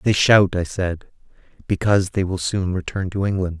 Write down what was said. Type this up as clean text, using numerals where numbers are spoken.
They shout, I said, because they will soon return to England.